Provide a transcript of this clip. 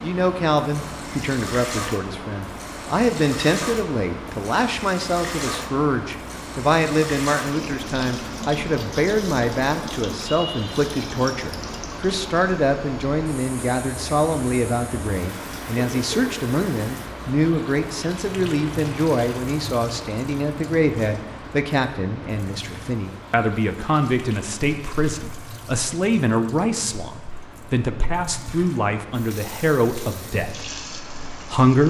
You know, Calvin, he turned abruptly toward his friend, I have been tempted of late to lash myself with a scourge. If I had lived in Martin Luther's time, I should have bared my back to a self-inflicted torture. Chris started up and joined the men gathered solemnly about the grave, and as he searched among them, knew a great sense of relief and joy when he saw standing at the gravehead the captain and Mr. Finney. Rather be a convict in a state prison, a slave in a rice swamp, than to pass through life under the harrow of death. Hunger,